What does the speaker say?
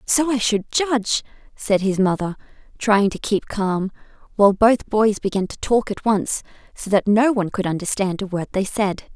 "So I should judge," said his mother, trying to keep calm, while both boys began to talk at once so that no one could understand a word they said.